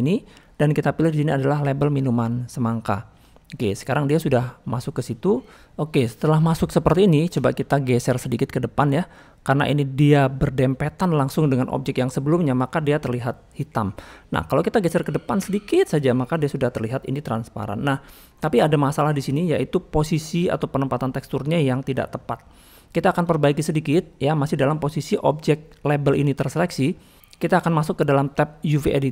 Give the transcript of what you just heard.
ini dan kita pilih di sini adalah label minuman semangka. Oke, sekarang dia sudah masuk ke situ. Oke, setelah masuk seperti ini, coba kita geser sedikit ke depan ya. Karena ini dia berdempetan langsung dengan objek yang sebelumnya, maka dia terlihat hitam. Nah, kalau kita geser ke depan sedikit saja, maka dia sudah terlihat ini transparan. Nah, tapi ada masalah di sini, yaitu posisi atau penempatan teksturnya yang tidak tepat. Kita akan perbaiki sedikit ya, masih dalam posisi objek label ini terseleksi. Kita akan masuk ke dalam tab UV Editor.